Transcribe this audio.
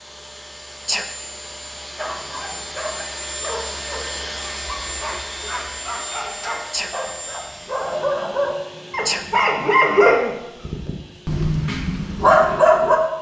(no speech)